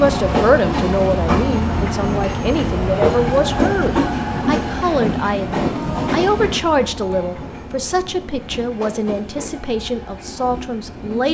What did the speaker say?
Must have heard him to know what I mean. It's unlike anything that ever was heard. I colored, I admit. I overcharged a little, for such a picture was in anticipation of Saltram's latest